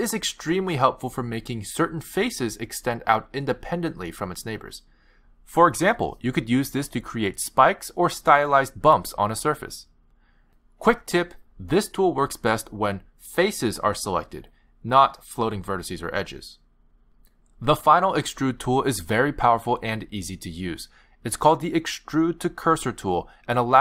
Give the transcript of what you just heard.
is extremely helpful for making certain faces extend out independently from its neighbors. For example, you could use this to create spikes or stylized bumps on a surface. Quick tip, this tool works best when faces are selected, not floating vertices or edges. The final extrude tool is very powerful and easy to use. It's called the Extrude to Cursor tool and allows